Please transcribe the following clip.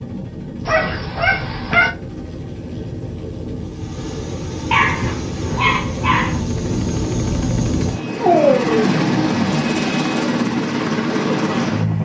(no speech)